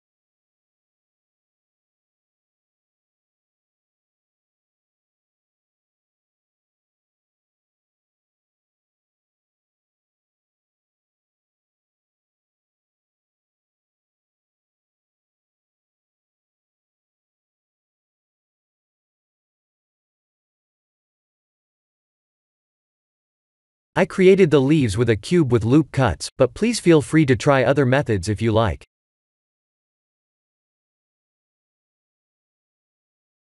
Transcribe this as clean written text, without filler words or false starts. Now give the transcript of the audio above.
I created the leaves with a cube with loop cuts, but please feel free to try other methods if you like.